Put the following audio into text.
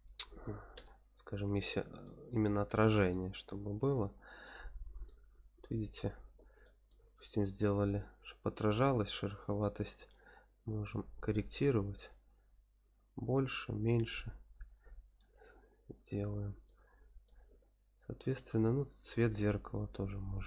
скажем, если именно отражение, чтобы было. Видите, допустим, сделали, чтобы отражалась шероховатость. Можем корректировать. Больше, меньше делаем. Соответственно, ну, цвет зеркала тоже можно.